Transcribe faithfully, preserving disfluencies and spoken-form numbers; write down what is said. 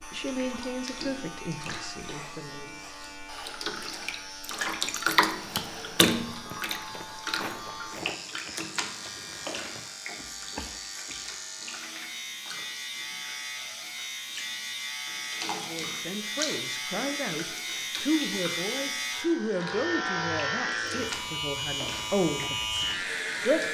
She maintains a perfect intimacy with the lady. Voice and phrase cried out to her boy, to her, go to her, that's it, before Hannah. Oh, that's it. Good.